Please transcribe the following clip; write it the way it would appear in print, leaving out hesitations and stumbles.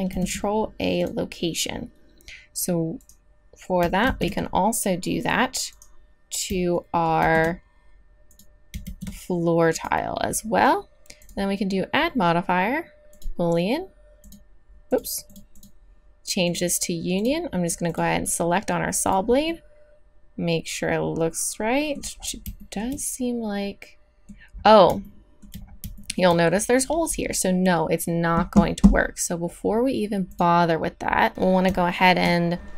and control a location. So for that, we can also do that to our floor tile as well. Then we can do add modifier, Boolean. Oops. Change this to union. I'm just going to go ahead and select on our saw blade. Make sure it looks right. It does seem like... Oh, you'll notice there's holes here. So no, it's not going to work. So before we even bother with that, we'll want to go ahead and